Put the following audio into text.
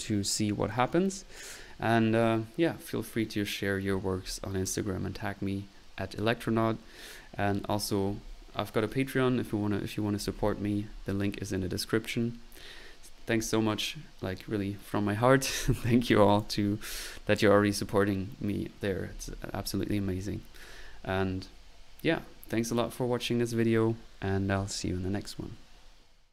to see what happens. And yeah, feel free to share your works on Instagram and tag me at Electronaut. And also, I've got a Patreon if you wanna support me. The link is in the description. Thanks so much, like really from my heart. Thank you all that you're already supporting me there. It's absolutely amazing. And yeah, thanks a lot for watching this video, and I'll see you in the next one.